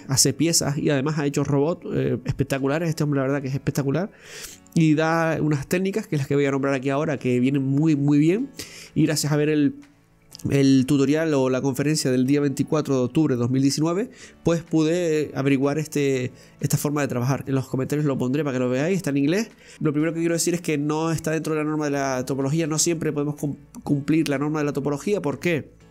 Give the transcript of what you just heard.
hace piezas y además ha hecho robots espectaculares. Este hombre la verdad que es espectacular y da unas técnicas que las que voy a nombrar aquí ahora que vienen muy bien, y gracias a ver el tutorial o la conferencia del día 24 de octubre de 2019 pues pude averiguar esta forma de trabajar. En los comentarios lo pondré para que lo veáis, está en inglés. Lo primero que quiero decir es que no está dentro de la norma de la topología, no siempre podemos cumplir la norma de la topología. ¿Por qué?